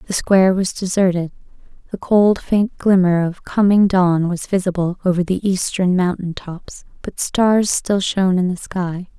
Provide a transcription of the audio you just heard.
The square was deserted. The cold, faint glimmer of coming dawn was visible over the eastern mountain tops, but stars still shone in the sky.